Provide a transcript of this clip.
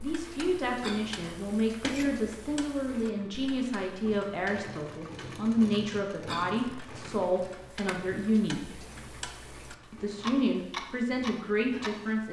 These few definitions will make clear the singularly ingenious idea of Aristotle on the nature of the body, soul, and of their union. This union presents a great difference